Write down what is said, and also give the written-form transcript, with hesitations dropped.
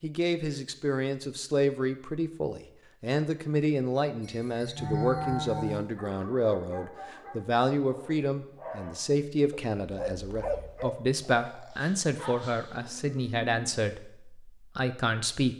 He gave his experience of slavery pretty fully, and the committee enlightened him as to the workings of the Underground Railroad, the value of freedom, and the safety of Canada as a refuge. Of despair, answered for her as Sidney had answered, "I can't speak."